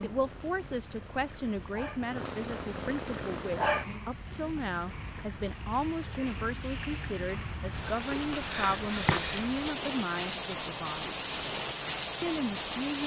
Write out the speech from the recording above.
It will force us to question a great metaphysical principle which, up till now, has been almost universally considered as governing the problem of the union of the mind with the body. Sin and the fusion